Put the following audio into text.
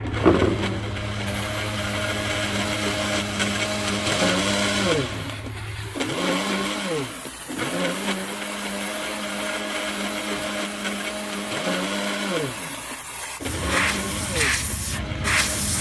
(no speech)